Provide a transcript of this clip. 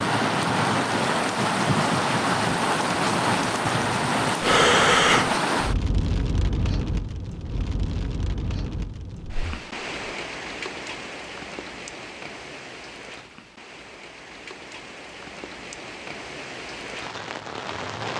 (no speech)